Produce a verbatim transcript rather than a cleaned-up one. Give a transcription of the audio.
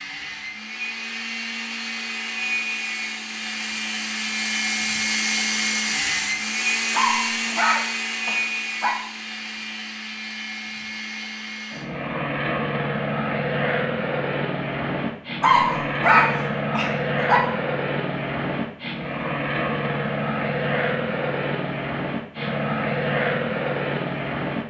(no speech)